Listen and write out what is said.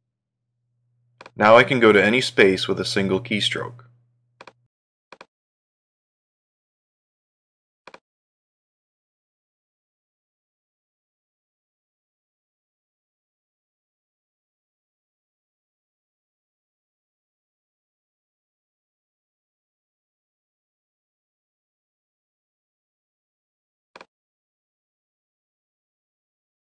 Now I can go to any space with a single keystroke.